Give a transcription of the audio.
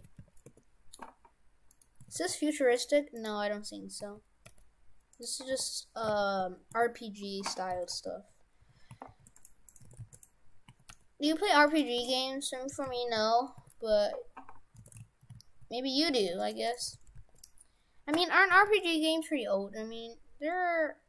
Is this futuristic? No, I don't think so. This is just RPG style stuff. Do you play RPG games? For me, no, but maybe you do, I guess. I mean, aren't RPG games pretty old? I mean, they're